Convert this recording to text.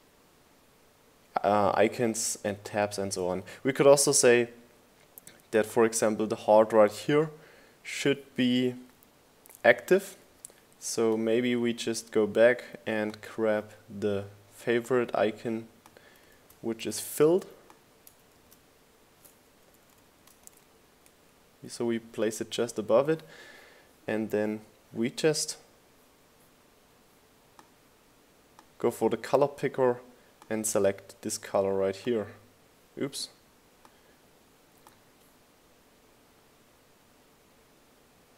icons and tabs and so on. We could also say that, for example, the heart right here should be active. So maybe we just go back and grab the favorite icon, which is filled. So we place it just above it, and then we just go for the color picker and select this color right here. Oops.